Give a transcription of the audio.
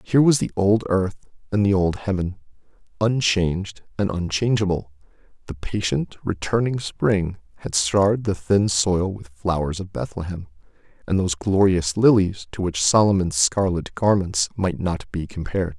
Here was the old earth and the old heaven, unchanged and unchangeable. The patient, returning spring had starred the thin soil with flowers of Bethlehem, and those glorious lilies to which Solomon's scarlet garments might not be compared.